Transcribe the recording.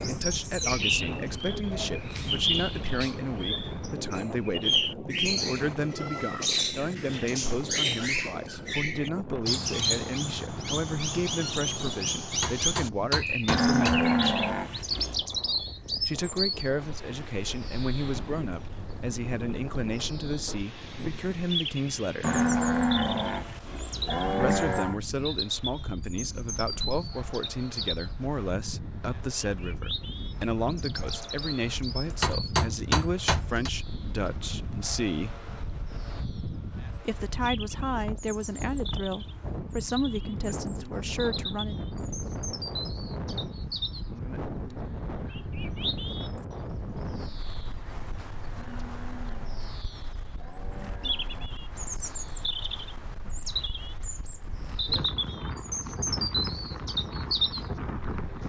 and touched at Augustine, expecting the ship, but she not appearing in a week, the time they waited, the king ordered them to be gone, telling them they imposed on him with lies, for he did not believe they had any ship. However, he gave them fresh provision. They took in water and meat from his village. She took great care of his education, and when he was grown up, as he had an inclination to the sea, procured him the king's letter. The rest of them were settled in small companies of about 12 or 14 together, more or less, up the said river, and along the coast, every nation by itself, as the English, French, Dutch, and sea. If the tide was high, there was an added thrill, for some of the contestants were sure to run it.